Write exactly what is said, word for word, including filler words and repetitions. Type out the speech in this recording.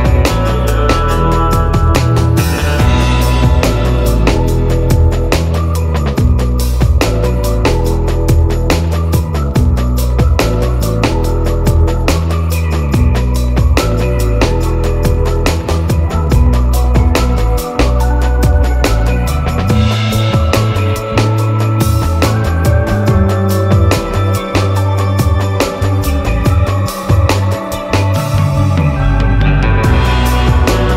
(no speech)